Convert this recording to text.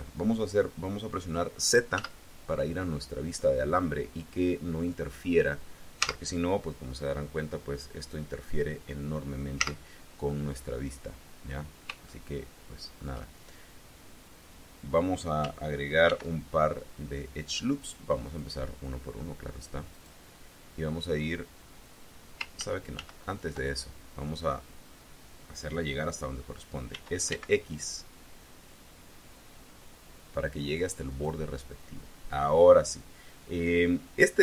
Vamos a presionar Z para ir a nuestra vista de alambre y que no interfiera, porque si no, pues como se darán cuenta, pues esto interfiere enormemente con nuestra vista, ¿ya? Así que, pues nada. Vamos a agregar un par de edge loops. Vamos a empezar uno por uno, claro está. Y vamos a ir, sabe que no, antes de eso, vamos a hacerla llegar hasta donde corresponde. SX para que llegue hasta el borde respectivo. Ahora sí. Este